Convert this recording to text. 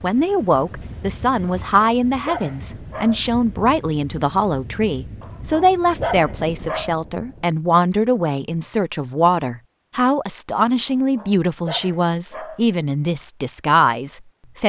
When they awoke, the sun was high in the heavens and shone brightly into the hollow tree. So they left their place of shelter and wandered away in search of water. "How astonishingly beautiful she was, even in this disguise," said